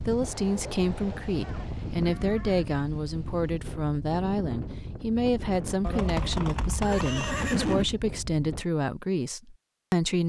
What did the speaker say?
Philistines came from Crete, and if their Dagon was imported from that island, he may have had some connection with Poseidon, whose worship extended throughout Greece.